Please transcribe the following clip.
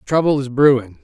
Trouble is brewing.